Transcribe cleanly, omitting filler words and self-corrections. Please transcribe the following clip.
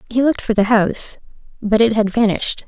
He looked for the house, but it had vanished.